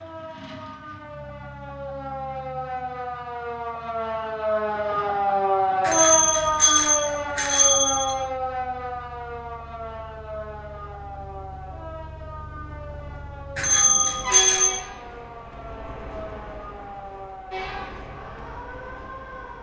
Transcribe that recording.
(no speech)